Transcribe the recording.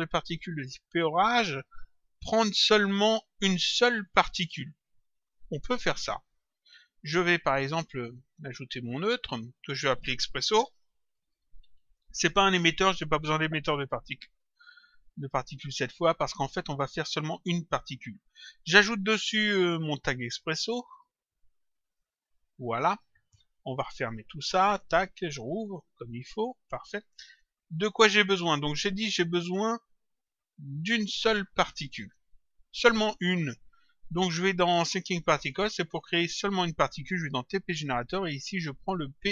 les particules de type orage, prendre seulement une seule particule. On peut faire ça. Je vais par exemple ajouter mon neutre, que je vais appeler Expresso. C'est pas un émetteur, j'ai pas besoin d'émetteur de particules cette fois, parce qu'en fait on va faire seulement une particule. J'ajoute dessus mon tag Expresso. Voilà. On va refermer tout ça, tac, je rouvre comme il faut, parfait. De quoi j'ai besoin? Donc j'ai dit j'ai besoin d'une seule particule. Seulement une. Donc je vais dans Thinking Particles, c'est pour créer seulement une particule, je vais dans TP Generator et ici je prends le P